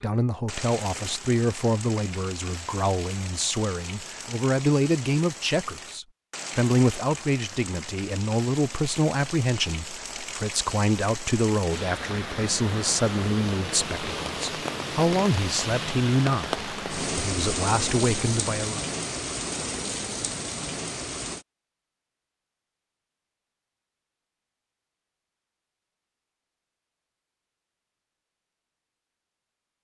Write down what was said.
Down in the hotel office, 3 or 4 of the laborers were growling and swearing over a belated game of checkers. Trembling with outraged dignity and no little personal apprehension, Fritz climbed out to the road after replacing his suddenly removed spectacles. How long he slept he knew not, but he was at last awakened by a